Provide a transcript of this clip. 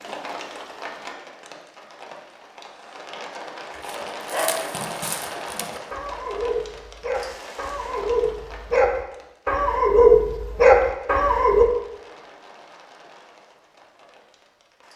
(no speech)